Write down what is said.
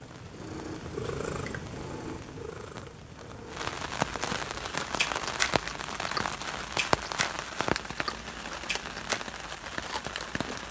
(no speech)